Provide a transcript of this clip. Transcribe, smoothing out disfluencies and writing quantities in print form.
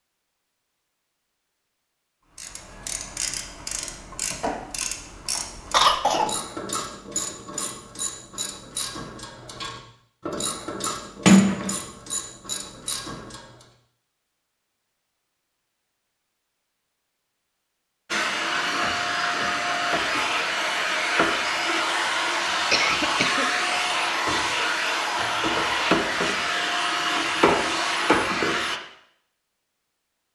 (no speech)